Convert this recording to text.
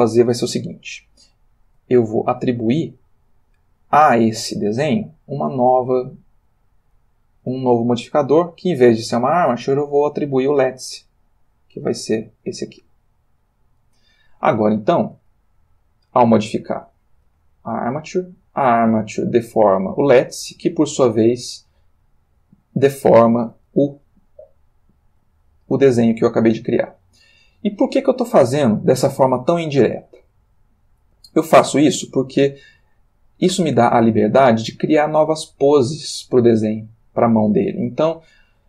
fazer vai ser o seguinte. Eu vou atribuir a esse desenho um novo modificador, que em vez de ser uma armature, eu vou atribuir o let's, que vai ser esse aqui. Agora, então, ao modificar a armature deforma o let's, que por sua vez deforma o desenho que eu acabei de criar. E por que eu estou fazendo dessa forma tão indireta? Eu faço isso porque isso me dá a liberdade de criar novas poses para o desenho, para a mão dele. Então,